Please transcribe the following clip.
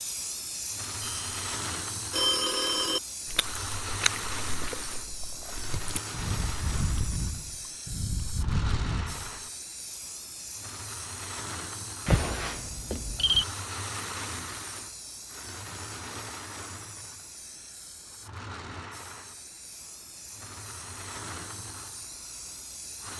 (no speech)